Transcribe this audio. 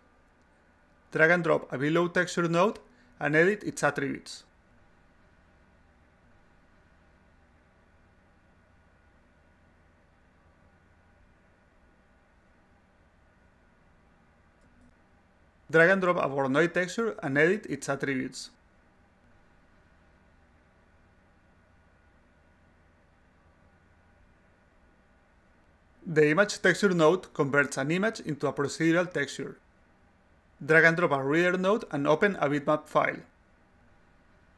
Drag and drop a below texture node and edit its attributes. Drag and drop a Voronoi texture and edit its attributes. The image texture node converts an image into a procedural texture. Drag and drop a reader node and open a bitmap file.